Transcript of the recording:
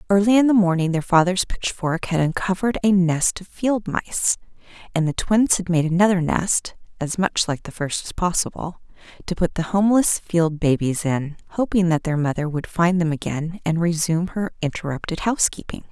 Early in the morning, their father's pitchfork had uncovered a nest of field mice, and the twins had made another nest, as much like the first as possible, to put the homeless field babies in, hoping that their mother would find them again and resume her interrupted housekeeping.